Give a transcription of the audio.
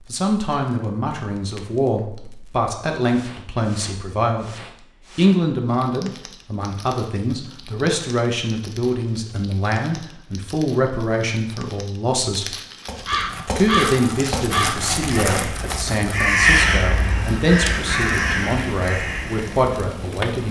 For some time there were mutterings of war, but at length diplomacy prevailed. England demanded, among other things, the restoration of the buildings and the land and full reparation for all losses. Cooper then visited the Presidio at San Francisco and thence proceeded to Monterey, where Quadra awaited him.